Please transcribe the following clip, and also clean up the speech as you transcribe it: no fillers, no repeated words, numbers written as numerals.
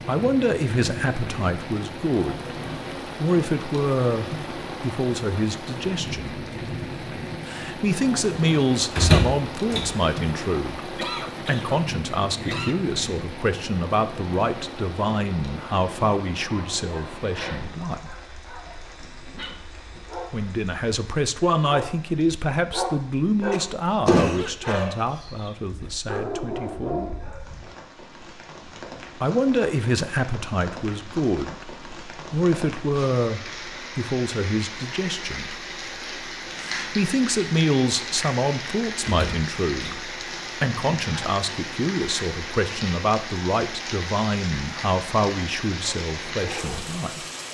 I wonder if his appetite was good, or if also his digestion. Methinks at meals some odd thoughts might intrude, and conscience ask a curious sort of question about the right divine, how far we should sell flesh and blood. When dinner has oppressed one, I think it is perhaps the gloomiest hour which turns up out of the sad 24. I wonder if his appetite was good, or if also his digestion. Methinks at meals some odd thoughts might intrude, and conscience ask a curious sort of question about the right divine, how far we should sell flesh and blood.